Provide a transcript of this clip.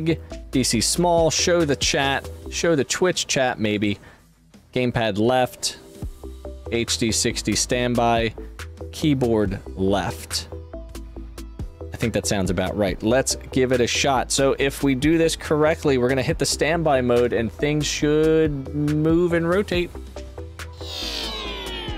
DC small, show the chat, show the Twitch chat maybe. Gamepad left, HD 60 standby, keyboard left. I think that sounds about right. Let's give it a shot. So if we do this correctly, we're gonna hit the standby mode and things should move and rotate.